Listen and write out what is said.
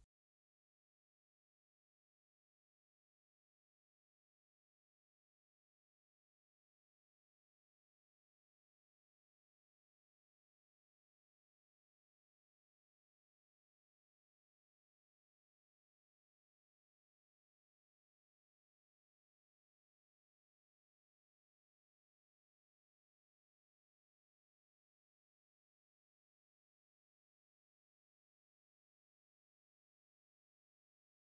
(no speech)